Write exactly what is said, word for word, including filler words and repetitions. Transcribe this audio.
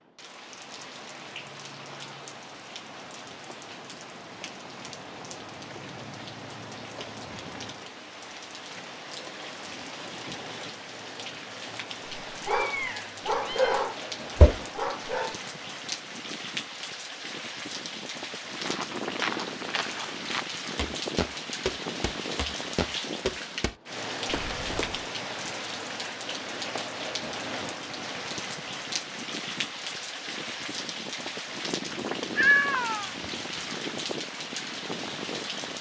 (no speech)